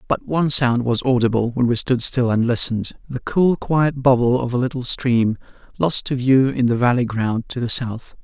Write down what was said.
But one sound was audible when we stood still and listened, the cool, quiet bubble of a little stream, lost to view in the valley ground to the south.